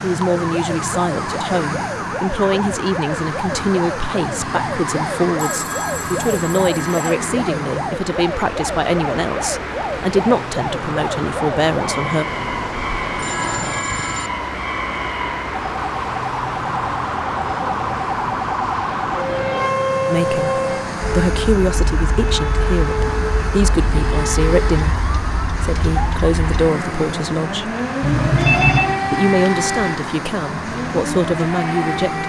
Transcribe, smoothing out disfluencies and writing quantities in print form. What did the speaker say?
He was more than usually silent at home, employing his evenings in a continual pace backwards and forwards, which would have annoyed his mother exceedingly if it had been practised by anyone else, and did not tend to promote any forbearance on her. Making, though her curiosity was itching to hear it. "These good people I see are at dinner," said he, closing the door of the porter's lodge. "But you may understand, if you can, what sort of a man you rejected.